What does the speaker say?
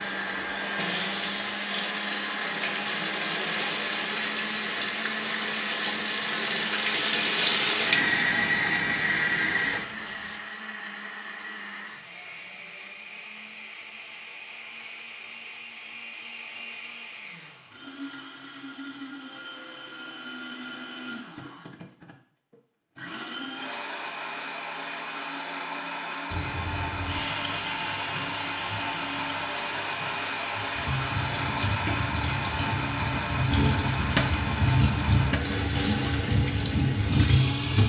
(no speech)